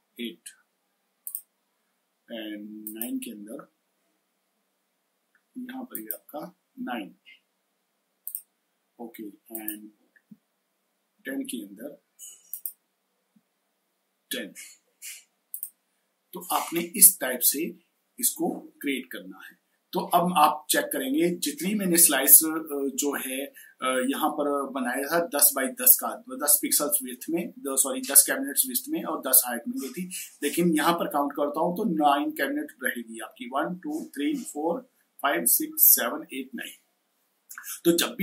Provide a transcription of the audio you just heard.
8 and 9 के अंदर यहाँ पर ये आपका 9 ओके एंड 10 के अंदर 10। तो आपने इस टाइप से इसको क्रिएट करना है। तो अब आप चेक करेंगे जितनी मैंने स्लाइस जो है यहाँ पर बनाया था 10 बाई 10 का 10 पिक्सल्स विड्थ में 10 कैबिनेट्स विड्थ में और 10 हाइट में गई थी, लेकिन यहाँ पर काउंट करता हूं तो 9 कैबिनेट रहेगी आपकी 1 2 3 4 5 6 7 8 9। तो जब भी